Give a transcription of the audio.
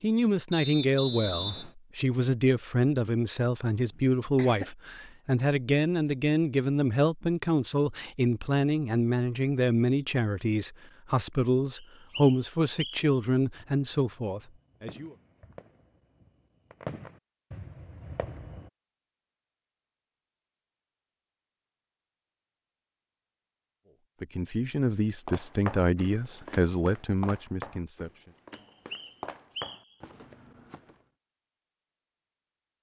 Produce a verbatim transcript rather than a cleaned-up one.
He knew Miss Nightingale well. She was a dear friend of himself and his beautiful wife, and had again and again given them help and counsel in planning and managing their many charities, hospitals, homes for sick children, and so forth. As you The confusion of these distinct ideas has led to much misconception.